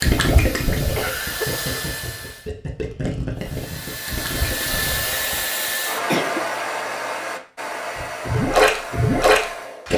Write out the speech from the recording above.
(no speech)